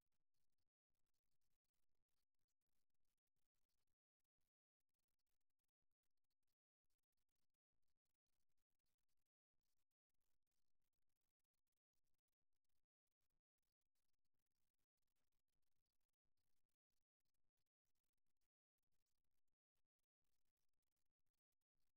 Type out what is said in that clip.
(no speech)